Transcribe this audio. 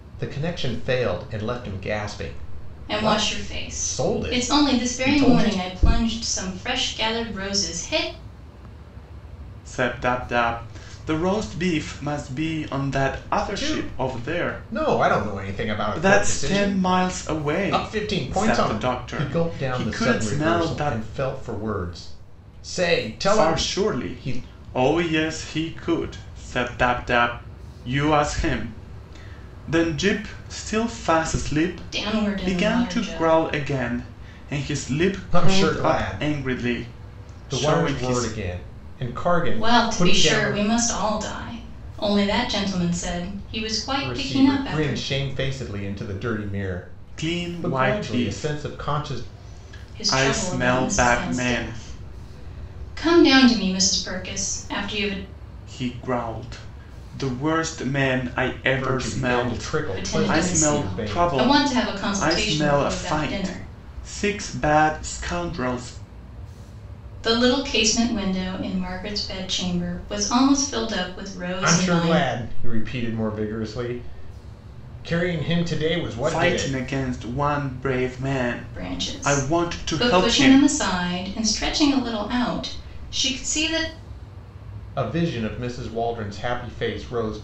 The connection failed and left him gasping. And wash your face. Sold it. It's only this very morning I plunged some fresh gathered roses. Hit. Sep dap dap. The roast beef must be on that other ship over there. No, I don't know anything about it. That's 10 miles away. Up 15 points on the doctor. He gulped down the sudden reversal and felt for words. Say, tell him. Surely. Oh yes, he could. Said Dap Dap. You ask him. Then Jip, still fast asleep, began to growl again, and his lip curled up angrily. The water roared again, and Cargan. Well, to be sure, we must all die. Only that gentleman said he was quite picking up after. Grinned shamefacedly into the dirty mirror. Clean white teeth. A sense of conscious. I smell bad men. Come down to me, Mrs. Purkis, after you've. He growled. The worst man I ever smelled. I smell trouble. I want to have a consultation. I smell a fight. Dinner. 6 bad scoundrels. The little casement window in Margaret's bedchamber was almost filled up with rose. I'm sure glad, he repeated more vigorously. Carrying him today was what fighting against one brave man. Branches. I want to help him. Pushing them aside and stretching a little out, she could see that. A vision of Mrs. Waldron's happy face rose